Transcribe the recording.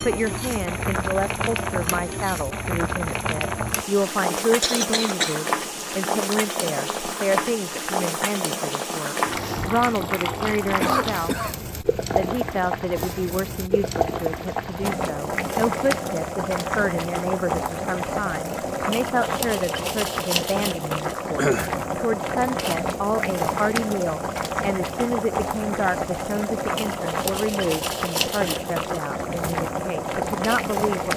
Put your hands into the left holster of my saddle, the lieutenant said. You will find 2 or 3 bandages and some lint there. They are things that come in handy for this work. Ronald would have carried her himself, but he felt that it would be worse than useless to attempt to do so. No footsteps had been heard in their neighborhood for some time, and they felt sure that the search had been abandoned in that quarter. Towards sunset, all ate a hearty meal, and as soon as it became dark, the stones at the entrance were removed and the party crept out in the escape. They could not believe what